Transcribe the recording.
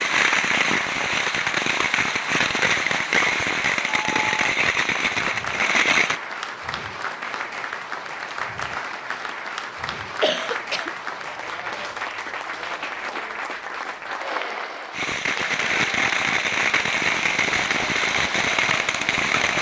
(no speech)